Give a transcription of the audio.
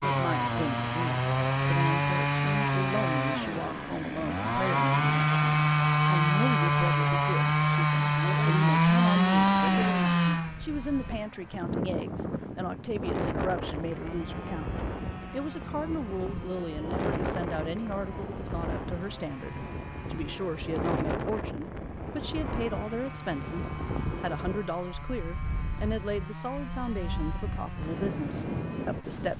My goodness. But I ain't got it swing too long unless you want on the line preparing me in that time. I know you're perfectly good, she said. And you may count on me to get rid of my... She was in the pantry counting eggs, and Octavia's interruption made her lose her count. It was a cardinal rule with Lillian never to send out any article that was not up to her standard. To be sure, she had not made a fortune, but she had paid all their expenses, had $100 clear, and had laid the solid foundations of a profitable business. Up the steps